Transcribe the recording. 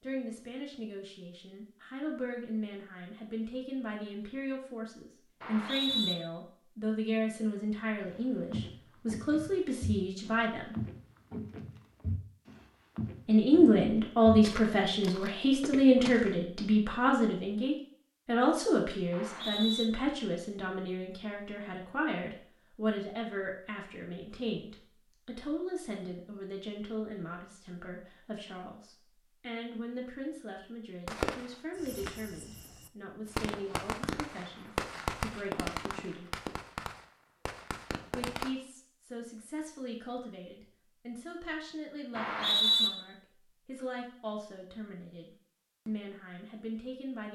During the Spanish negotiation, Heidelberg and Mannheim had been taken by the imperial forces, and Frankendale, though the garrison was entirely English, was closely besieged by them. In England, all these professions were hastily interpreted to be positive engagement. It also appears that his impetuous and domineering character had acquired, what it ever after maintained, a total ascendant over the gentle and modest temper of Charles. And when the prince left Madrid, he was firmly determined, notwithstanding all his professions, to break off the treaty. With peace so successfully cultivated, and so passionately loved by this monarch, his life also terminated. Mannheim had been taken by